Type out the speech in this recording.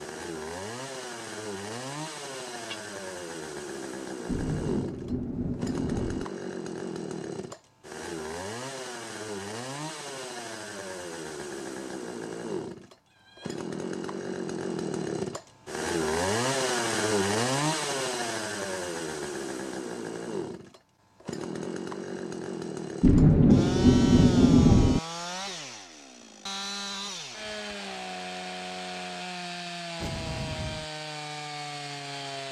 (no speech)